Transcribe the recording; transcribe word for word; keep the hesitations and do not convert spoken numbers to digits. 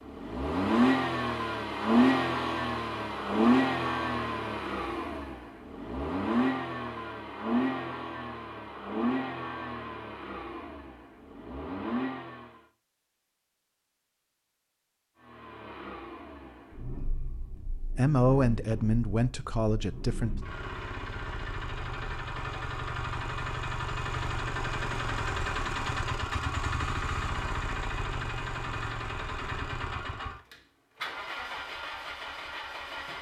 M O and Edmund went to college at different places.